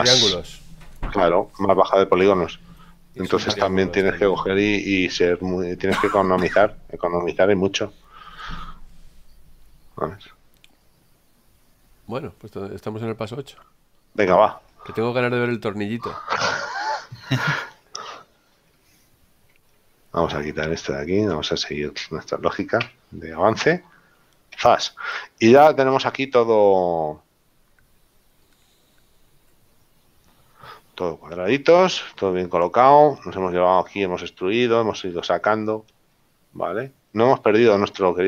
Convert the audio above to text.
triángulos. Claro, más baja de polígonos. Entonces también tienes que coger y ser muy, tienes que economizar y mucho. Bueno, pues estamos en el paso 8. Venga, va. Que tengo ganas de ver el tornillito. Vamos a quitar esto de aquí, vamos a seguir nuestra lógica de avance. ¡Zas! Y ya tenemos aquí todo cuadraditos, todo bien colocado. Nos hemos llevado aquí, hemos extruido, hemos ido sacando, ¿vale? No hemos perdido nuestro querido